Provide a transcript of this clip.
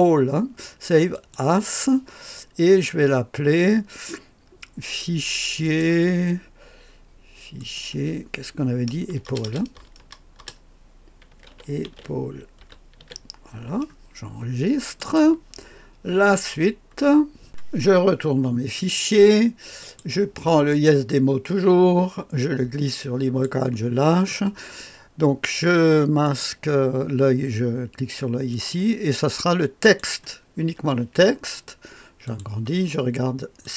Hein. Save as, et je vais l'appeler fichier, qu'est-ce qu'on avait dit, épaule. Hein. Épaule. Voilà, j'enregistre. La suite, je retourne dans mes fichiers, je prends le YesDemo toujours, je le glisse sur LibreCAD, je lâche. Donc je masque l'œil, je clique sur l'œil ici, et ça sera le texte, uniquement le texte. J'agrandis, je regarde